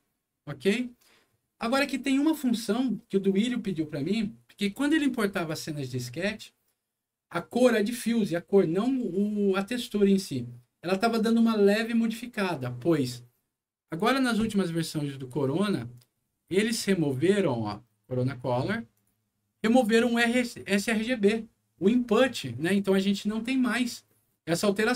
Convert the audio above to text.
Ok? Agora aqui tem uma função que o Duílio pediu para mim, porque quando ele importava as cenas de sketch, a cor, a diffuse, a cor, não a textura em si, ela estava dando uma leve modificada, pois agora nas últimas versões do Corona, eles removeram, ó, Corona Color, removeram o sRGB, o input, né? Então a gente não tem mais essa alteração.